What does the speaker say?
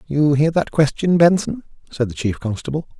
"You hear that question, Benson?" said the Chief Constable.